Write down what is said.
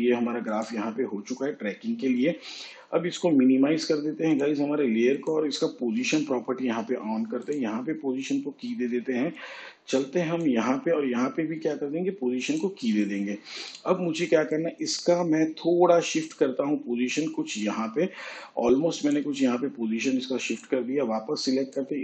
ये हमारा ग्राफ यहाँ पे हो चुका है ट्रैकिंग के लिए। अब इसको मिनिमाइज कर देते हैं गाइज हमारे लेयर को और इसका पोजीशन प्रॉपर्टी यहाँ पे ऑन करते हैं। यहाँ पे पोजीशन को की दे देते हैं। चलते हैं हम यहाँ पे और यहाँ पे भी क्या कर देंगे, पोजीशन को की दे देंगे। अब मुझे क्या करना है, इसका मैं थोड़ा शिफ्ट करता हूँ पोजीशन कुछ यहाँ पे, ऑलमोस्ट मैंने कुछ यहाँ पे पोजीशन इसका शिफ्ट कर दिया। वापस सिलेक्ट करते